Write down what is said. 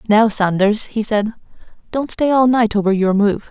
"Now, Sanders," he said, "don't stay all night over your move.